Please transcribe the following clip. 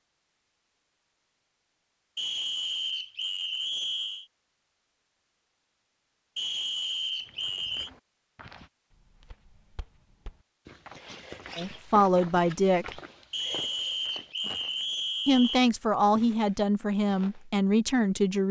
Followed by Dick. Him thanks for all he had done for him and returned to Jerusalem.